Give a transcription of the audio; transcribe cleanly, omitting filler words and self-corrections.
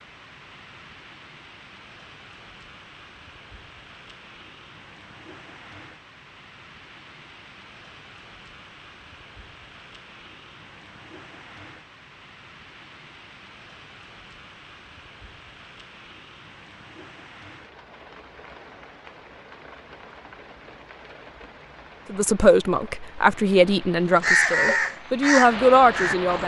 The supposed monk, after he had eaten and drunk his fill. But you have good archers in your band.